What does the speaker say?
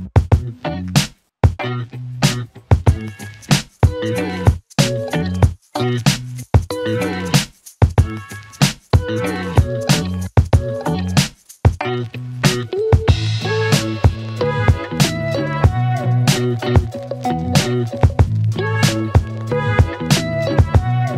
(no speech)